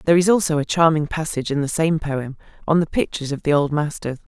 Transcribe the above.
There is also a charming passage in the same poem on the pictures of the Old Masters.